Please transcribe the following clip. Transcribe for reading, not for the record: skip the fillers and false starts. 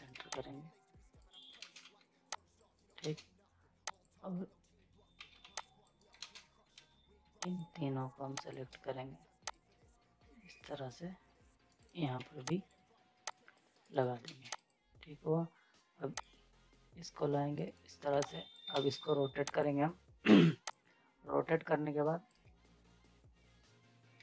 Enter करेंगे। ठीक, अब इन तीनों को हम सेलेक्ट करेंगे। इस तरह से यहाँ पर भी लगा देंगे। ठीक हुआ। अब इसको लाएंगे इस तरह से। अब इसको रोटेट करेंगे हम। रोटेट करने के बाद